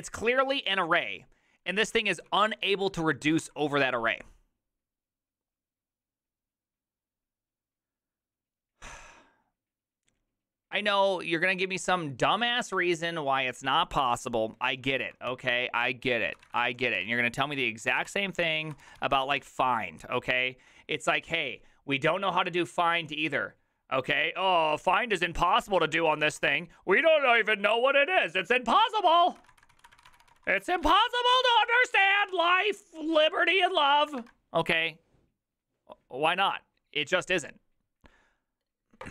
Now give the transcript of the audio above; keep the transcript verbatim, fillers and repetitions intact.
It's clearly an array, and this thing is unable to reduce over that array. I know you're going to give me some dumbass reason why it's not possible. I get it, okay? I get it. I get it. And you're going to tell me the exact same thing about, like, find, okay? It's like, hey, we don't know how to do find either, okay? Oh, find is impossible to do on this thing. We don't even know what it is. It's impossible. It's impossible to understand life, liberty, and love. Okay? Why not? It just isn't.